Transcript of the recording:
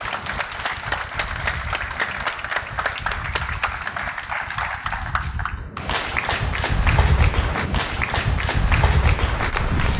(no speech)